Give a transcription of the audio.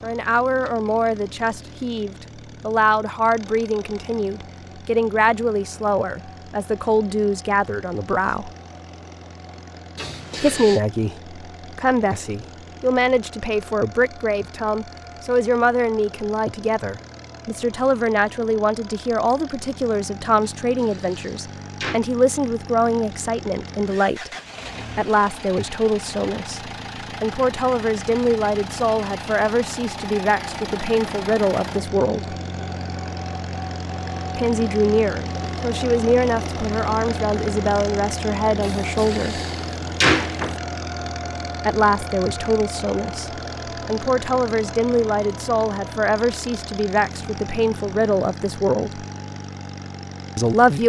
For an hour or more, the chest heaved. The loud, hard breathing continued, getting gradually slower as the cold dews gathered on the brow. Kiss me, Maggie. Come, Bessie. You'll manage to pay for a brick grave, Tom, so as your mother and me can lie together. Mr. Tulliver naturally wanted to hear all the particulars of Tom's trading adventures, and he listened with growing excitement and delight. At last there was total stillness, and poor Tulliver's dimly lighted soul had forever ceased to be vexed with the painful riddle of this world. Pansy drew nearer, till she was near enough to put her arms round Isabel and rest her head on her shoulder. At last there was total stillness, and poor Tulliver's dimly lighted soul had forever ceased to be vexed with the painful riddle of this world. Love you.